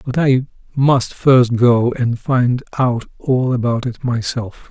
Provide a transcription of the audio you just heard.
but I must first go and find out all about it myself.